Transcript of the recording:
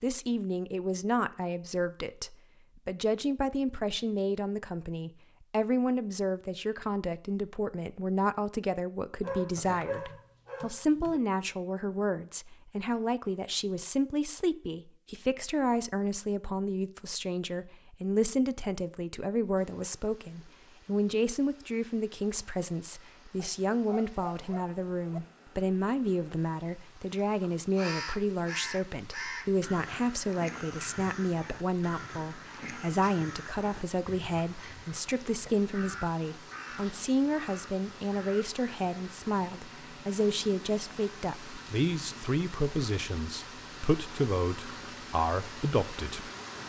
This evening it was not I observed it, but judging by the impression made on the company, everyone observed that your conduct and deportment were not altogether what could be desired." How simple and natural were her words, and how likely that she was simply sleepy! She fixed her eyes earnestly upon the youthful stranger, and listened attentively to every word that was spoken, and when Jason withdrew from the king's presence, this young woman followed him out of the room. "But in my view of the matter, the dragon is merely a pretty large serpent, who is not half so likely to snap me up at one mouthful, as I am to cut off his ugly head and strip the skin from his body." On seeing her husband, Anna raised her head and smiled, as though she had just waked up. "These 3 propositions, put to vote, are adopted."